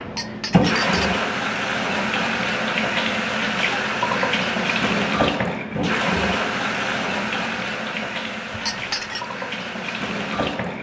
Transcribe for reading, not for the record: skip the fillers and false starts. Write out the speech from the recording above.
(no speech)